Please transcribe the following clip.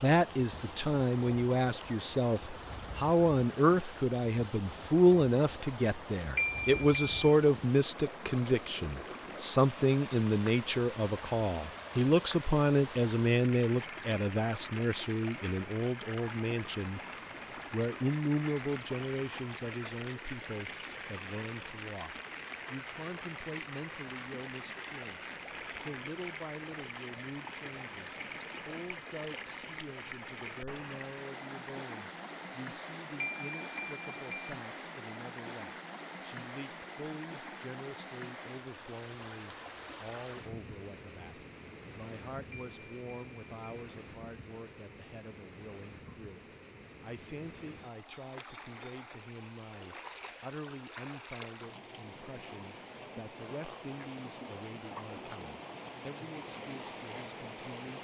That is the time when you ask yourself, how on earth could I have been fool enough to get there? It was a sort of mystic conviction, something in the nature of a call. He looks upon it as a man may look at a vast nursery in an old mansion where innumerable generations of his own people have learned to walk. You contemplate mentally your mischance, till little by little your mood changes. Cold doubt steals into the very marrow of your bones. You see the inexplicable fact in another light. She leaked fully, generously, overflowingly, all over like a basket. My heart was warm with hours of hard work at the head of a willing crew. I fancy I tried to convey to him my utterly unfounded impression that the West Indies awaited my coming. Every excuse for his continued